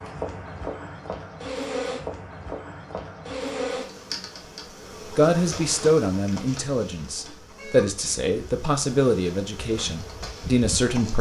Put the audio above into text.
God has bestowed on them intelligence, that is to say, the possibility of education, and in a certain